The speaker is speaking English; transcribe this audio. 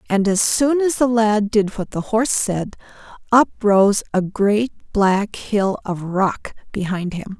And as soon as the lad did what the horse said, up rose a great black hill of rock behind him.